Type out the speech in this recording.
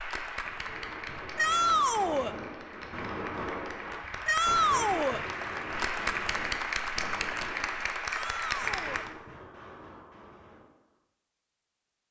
No! No!